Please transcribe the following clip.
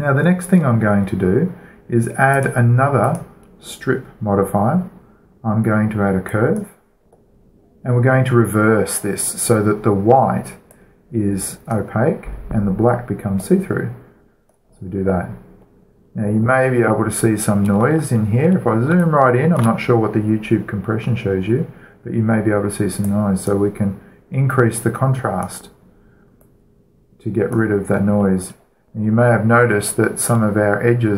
Now the next thing I'm going to do is add another strip modifier. I'm going to add a curve, and we're going to reverse this so that the white is opaque and the black becomes see-through. So we do that. Now you may be able to see some noise in here. If I zoom right in, I'm not sure what the YouTube compression shows you, but you may be able to see some noise. So we can increase the contrast to get rid of that noise. And you may have noticed that some of our edges